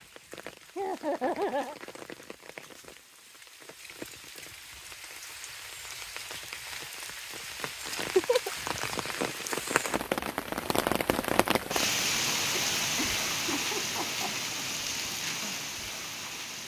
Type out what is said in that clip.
(no speech)